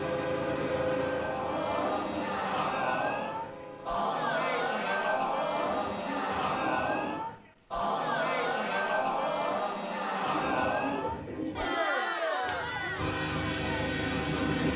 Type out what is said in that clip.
(no speech)